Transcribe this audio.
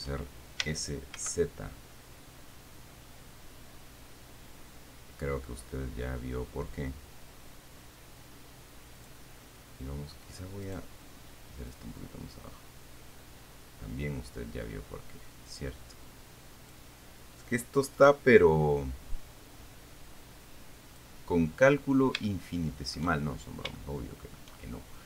ser SZ. Creo que usted ya vio por qué. Y vamos, quizá voy a hacer esto un poquito más abajo. También usted ya vio por qué, ¿cierto? Es que esto está pero con cálculo infinitesimal, no, son bromas, obvio que no.